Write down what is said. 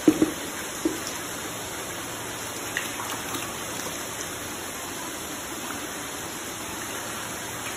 (no speech)